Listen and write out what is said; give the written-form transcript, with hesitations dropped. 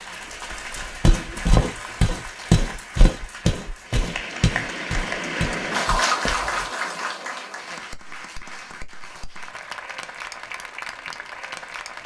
(no speech)